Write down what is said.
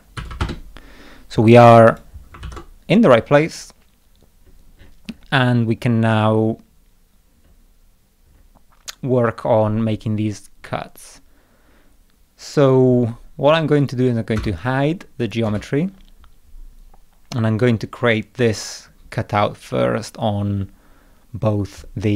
So we are in the right place, and we can now work on making these cuts. So what I'm going to do is I'm going to hide the geometry, and I'm going to create this cutout first on both the